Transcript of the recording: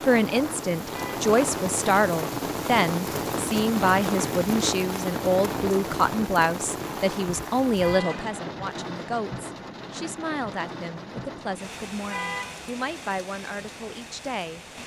For an instant, Joyce was startled. Then, seeing by his wooden shoes and old blue cotton blouse that he was only a little peasant watching the goats, she smiled at him with a pleasant good morning. You might buy one article each day,